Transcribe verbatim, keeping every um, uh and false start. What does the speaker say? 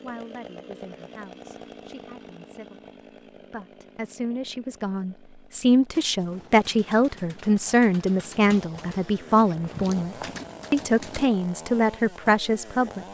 While Letty was in her house, she had been civil, but as soon as she was gone, seemed to show that she held her concerned in the scandal that had befallen Bournemouth. She took pains to let her precious public